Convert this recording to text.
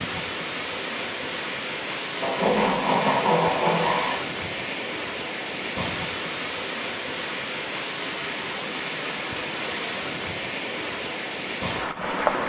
(no speech)